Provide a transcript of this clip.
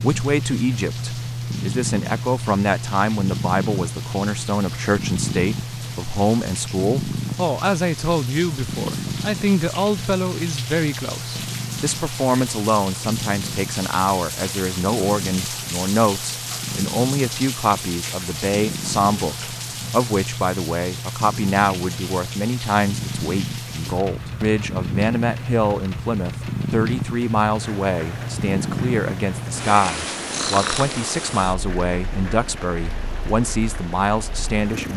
Which way to Egypt? Is this an echo from that time when the Bible was the cornerstone of church and state, of home and school? Oh, as I told you before, I think the old fellow is very close. This performance alone sometimes takes an hour, as there is no organ nor notes, and only a few copies of the Bay Psalm book, of which, by the way, a copy now would be worth many times its weight in gold. The ridge of Manamet Hill in Plymouth, 33 miles away, stands clear against the sky, while 26 miles away in Duxbury, one sees the Miles Standish